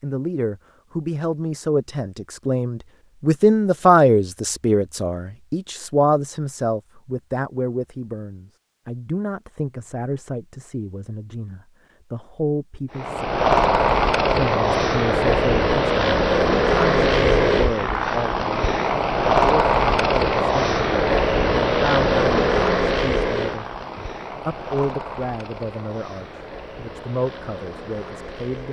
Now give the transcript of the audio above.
And the leader, who beheld me so attent, exclaimed, "Within the fires the spirits are, each swathes himself with that wherewith he burns." I do not think a sadder sight to see was in Aegina. The whole people up o'er the crag above another arch, which the moat covers, where it is paved